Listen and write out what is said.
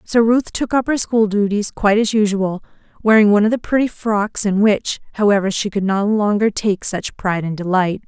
So Ruth took up her school duties quite as usual, wearing one of the pretty frocks in which, however, she could no longer take such pride and delight.